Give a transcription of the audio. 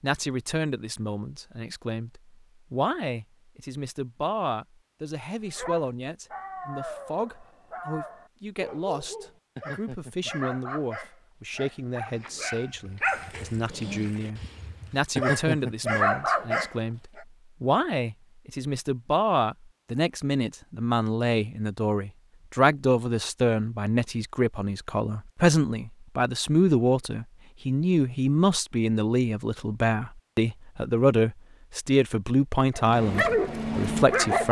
Natty returned at this moment and exclaimed, "Why, it is Mr. Bart. There's a heavy swell on yet, and the fog. Oh, if you get lost." A group of fishermen on the wharf were shaking their heads sagely as Natty drew near. Natty returned at this moment and exclaimed, "Why, it is Mr. Bart." The next minute the man lay in the dory, dragged over the stern by Nettie's grip on his collar. Presently, by the smoother water, he knew he must be in the lee of Little Bear. He, at the rudder, steered for Blue Point Island, a reflective